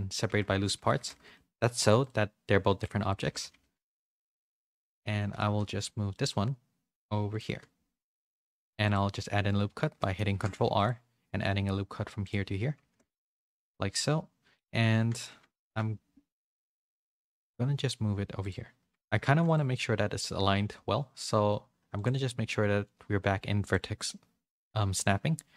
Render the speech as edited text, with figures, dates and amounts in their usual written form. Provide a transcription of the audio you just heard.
separated by loose parts. That's so that they're both different objects. And I will just move this one over here. And I'll just add in a loop cut by hitting Ctrl R and adding a loop cut from here to here. Like so. And I'm gonna just move it over here. I kind of want to make sure that it's aligned well. So I'm gonna just make sure that we're back in vertex snapping.